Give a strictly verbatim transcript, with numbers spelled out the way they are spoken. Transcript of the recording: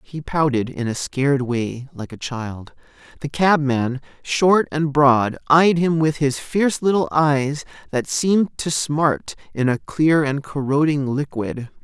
He pouted in a scared way like a child. The cabman, short and broad, eyed him with his fierce little eyes that seemed to smart in a clear and corroding liquid.